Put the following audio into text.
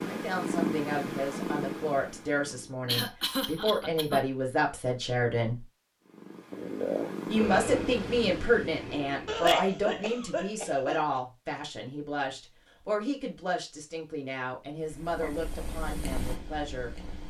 I found something of his on the floor upstairs this morning before anybody was up, said Sheridan. You mustn't think me impertinent, Aunt, for I don't mean to be so at all. Fashion, he blushed, for he could blush distinctly now, and his mother looked upon him with pleasure.